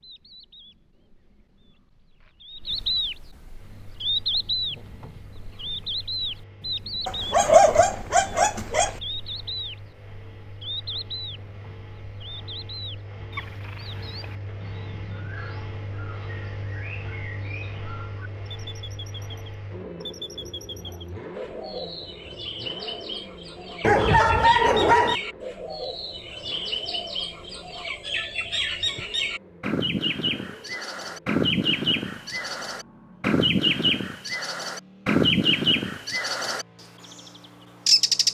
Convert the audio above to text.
(no speech)